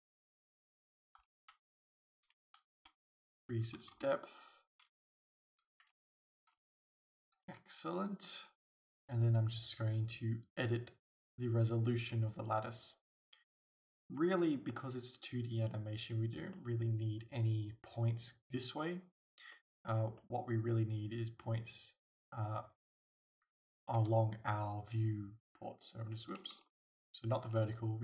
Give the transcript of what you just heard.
Increase its depth. Excellent. And then I'm just going to edit the resolution of the lattice. Really, because it's 2D animation, we don't really need any points this way. What we really need is points along our viewport. So I'm just, whoops. So not the vertical.